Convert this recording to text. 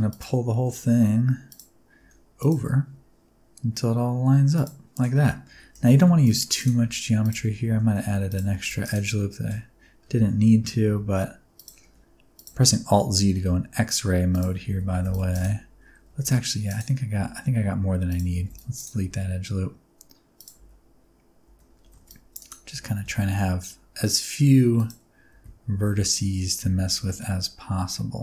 I'm going to pull the whole thing over until it all lines up like that. Now you don't want to use too much geometry here. I might have added an extra edge loop that I didn't need to, but pressing Alt-Z to go in X-ray mode here, by the way. Let's actually, yeah, I think I got more than I need. Let's delete that edge loop. Just kind of trying to have as few vertices to mess with as possible.